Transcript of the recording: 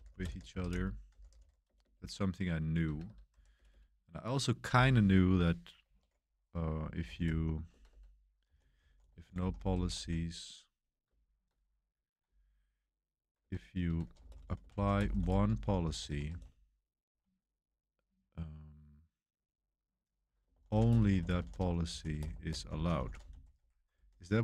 with each other. That's something I knew. And I also kind of knew that if no policies, if you apply one policy, only that policy is allowed.